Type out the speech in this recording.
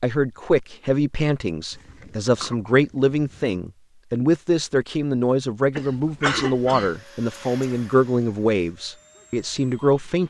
I heard quick, heavy pantings, as of some great living thing, and with this there came the noise of regular movements in the water and the foaming and gurgling of waves. It seemed to grow fainter